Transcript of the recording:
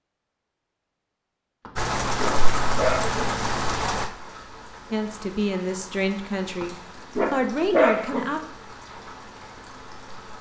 Chance to be in this strange country. Lord Reynard, come out.